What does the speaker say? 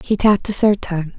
He tapped a third time.